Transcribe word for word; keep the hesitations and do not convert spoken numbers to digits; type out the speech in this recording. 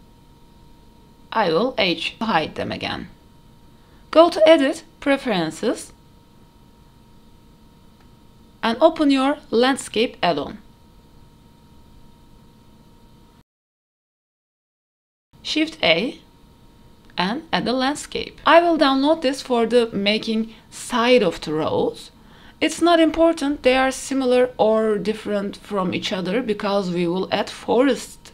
I will H to hide them again. Go to Edit, Preferences, and open your Landscape add-on. Shift A and add a landscape. I will download this for the making side of the roads. It's not important they are similar or different from each other because we will add forest